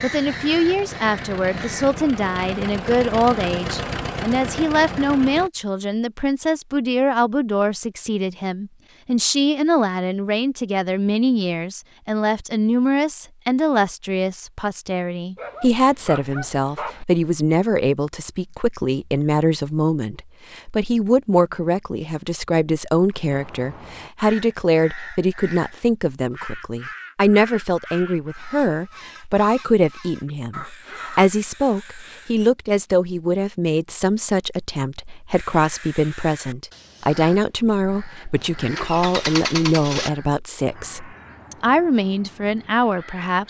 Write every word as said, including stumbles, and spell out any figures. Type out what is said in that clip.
Within a few years afterward the Sultan died in a good old age, and as he left no male children, the Princess Buddir al-Buddoor succeeded him, and she and Aladdin reigned together many years, and left a numerous and illustrious posterity. He had said of himself that he was never able to speak quickly in matters of moment, but he would more correctly have described his own character had he declared that he could not think of them quickly. I never felt angry with her, but I could have eaten him. As he spoke, he looked as though he would have made some such attempt had Crosbie been present. I dine out tomorrow, but you can call and let me know at about six. I remained for an hour perhaps,